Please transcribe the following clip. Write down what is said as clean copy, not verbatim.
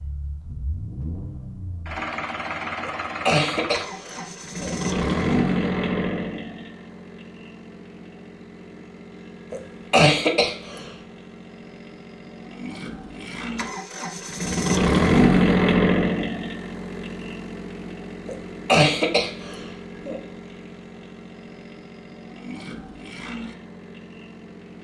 (no speech)